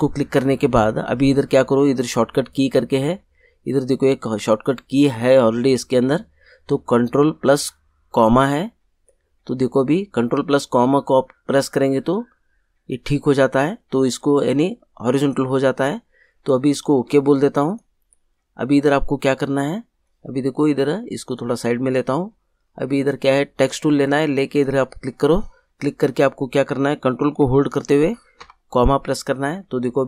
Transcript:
इसको क्लिक करने के बाद अभी इधर क्या करो, इधर शॉर्टकट की करके है, इधर देखो एक शॉर्टकट की है ऑलरेडी इसके अंदर, तो कंट्रोल प्लस कॉमा है। तो देखो अभी कंट्रोल प्लस कॉमा को आप प्रेस करेंगे तो ये ठीक हो जाता है, तो इसको यानी हॉरिजॉन्टल हो जाता है। तो अभी इसको ओके बोल देता हूँ। अभी इधर आपको क्या करना है, अभी देखो इधर इसको थोड़ा साइड में लेता हूँ। अभी इधर क्या है, टेक्स्ट टूल लेना है, लेके इधर आप क्लिक करो। क्लिक करके आपको क्या करना है, कंट्रोल को होल्ड करते हुए कॉमा प्रेस करना है। तो देखो